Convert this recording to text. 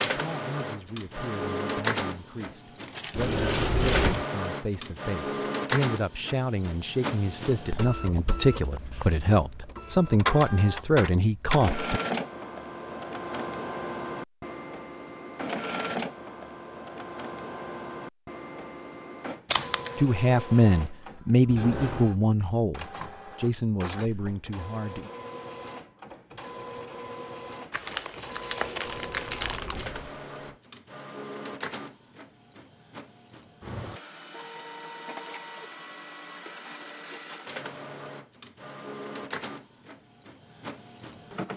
Small images reappeared when the danger increased. Reginald was terrified when face to face. He ended up shouting and shaking his fist at nothing in particular, but it helped. Something caught in his throat and he coughed. Two half men, maybe we equal one whole. Jason was laboring too hard to...